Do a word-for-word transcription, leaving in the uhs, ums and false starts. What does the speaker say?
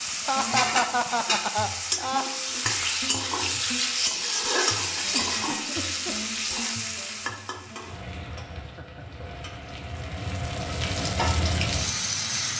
(no speech)